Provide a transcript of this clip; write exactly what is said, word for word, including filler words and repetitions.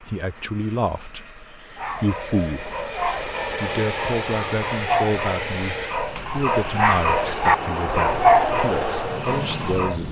He actually laughed. "You fool! You dare talk like that in show about me? You'll get a knife stuck in your back. Let's finish those